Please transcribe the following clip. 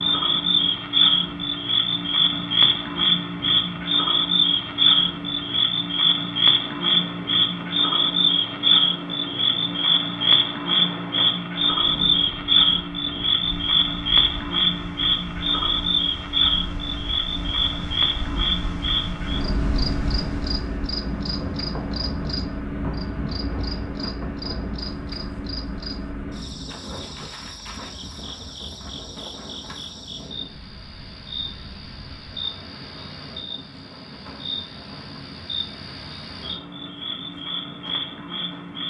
(no speech)